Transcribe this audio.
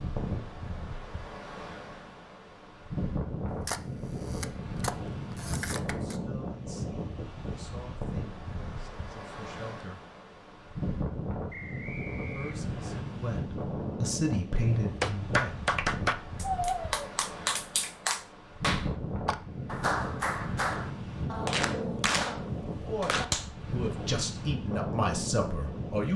A city painted in white. Boy, you have just eaten up my supper. Are you